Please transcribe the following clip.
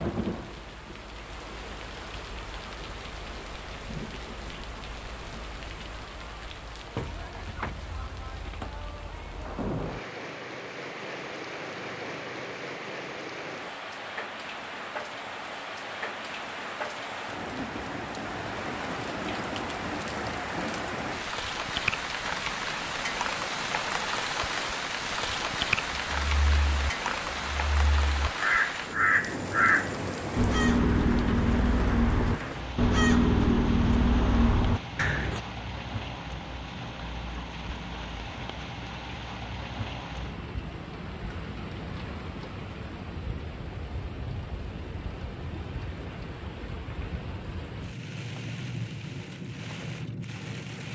(no speech)